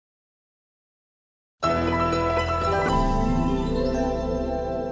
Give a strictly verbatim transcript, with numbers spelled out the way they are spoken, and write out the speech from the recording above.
(no speech)